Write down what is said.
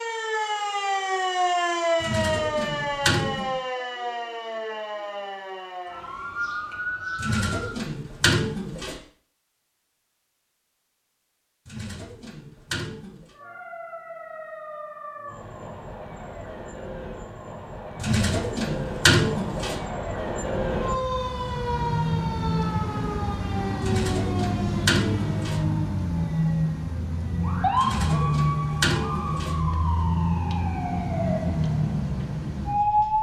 (no speech)